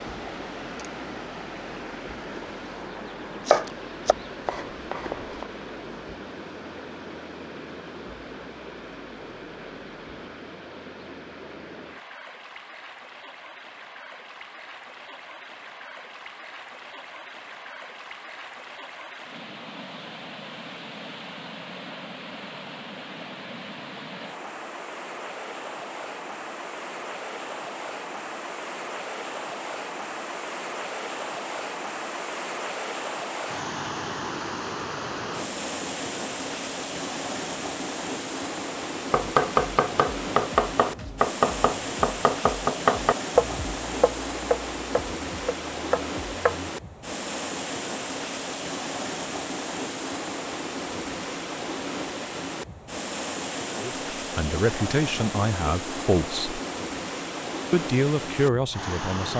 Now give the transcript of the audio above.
And the reputation I have false. A good deal of curiosity upon the subject.